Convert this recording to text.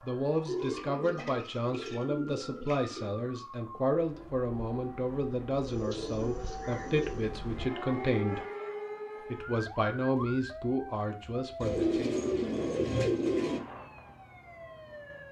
The wolves discovered by chance one of the supply cellars and quarreled for a moment over the dozen or so of titbits which it contained. It was by no means too arduous for the chief.